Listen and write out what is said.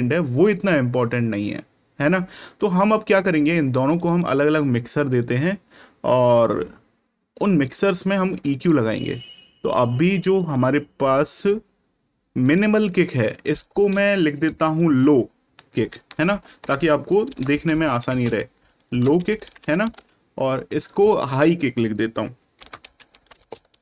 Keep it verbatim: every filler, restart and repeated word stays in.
है वो इतना इम्पोर्टेंट नहीं है, है ना। तो हम अब क्या करेंगे, इन दोनों को हम अलग अलग मिक्सर देते हैं और उन मिक्सर्स में हम ई क्यू लगाएंगे। तो अभी जो हमारे पास मिनिमल किक है इसको मैं लिख देता हूँ लो किक, है ना, ताकि आपको देखने में आसानी रहे। लो किक, है ना, और इसको हाई किक लिख देता हूँ।